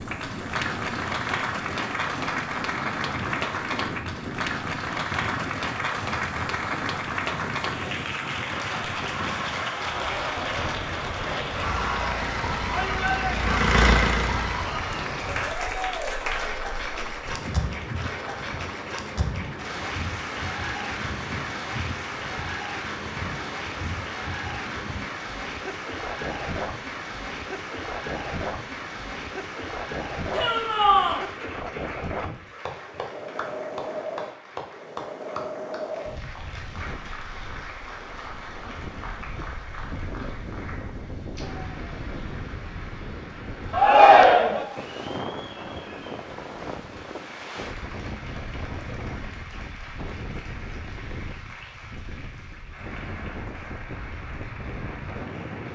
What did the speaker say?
(no speech)